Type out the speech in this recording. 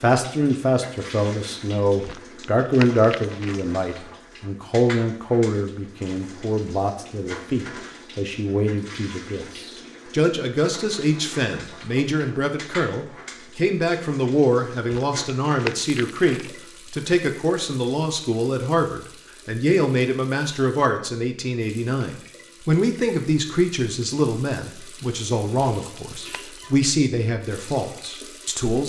Faster and faster fell the snow, darker and darker grew the night, and colder became poor Blot's little feet as she waded through the drifts. Judge Augustus H. Fenn, Major and Brevet Colonel, came back from the war, having lost an arm at Cedar Creek, to take a course in the law school at Harvard, and Yale made him a Master of Arts in 1889. When we think of these creatures as little men, which is all wrong, of course, we see they have their faults. Tools